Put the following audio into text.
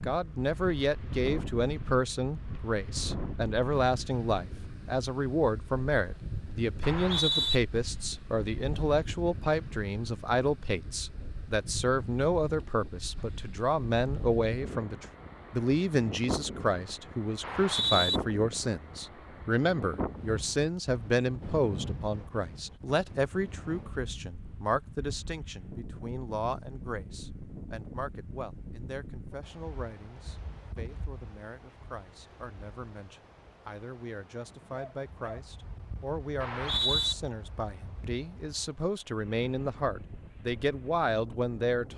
God never yet gave to any person grace and everlasting life as a reward for merit. The opinions of the papists are the intellectual pipe dreams of idle pates that serve no other purpose but to draw men away from the truth. Believe in Jesus Christ, who was crucified for your sins. Remember, your sins have been imposed upon Christ. Let every true Christian mark the distinction between law and grace, and mark it well. In their confessional writings, faith or the merit of Christ are never mentioned. Either we are justified by Christ, or we are made worse sinners by him. Purity is supposed to remain in the heart. They get wild when they are told